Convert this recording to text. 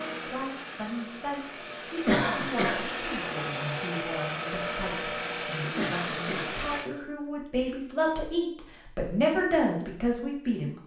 Tiger who would babies love to eat, but never does because we feed him